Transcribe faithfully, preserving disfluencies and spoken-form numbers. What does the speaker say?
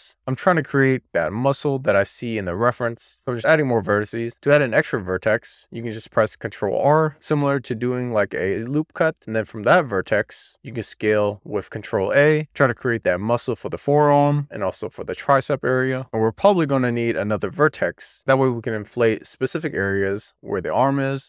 I'm trying to create that muscle that I see in the reference. So I'm just adding more vertices. To add an extra vertex, you can just press Control R, similar to doing like a loop cut. And then from that vertex, you can scale with Control A, try to create that muscle for the forearm and also for the tricep area. And we're probably going to need another vertex. That way we can inflate specific areas where the arm is